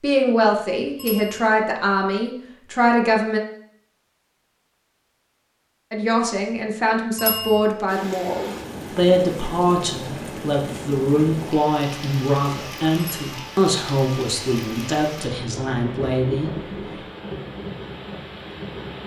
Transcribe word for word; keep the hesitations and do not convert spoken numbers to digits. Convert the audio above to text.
Being wealthy, he had tried the army, tried a government and yachting, and found himself bored by them all. Their departure left the room quiet and rather empty. His home was the debt to his landlady.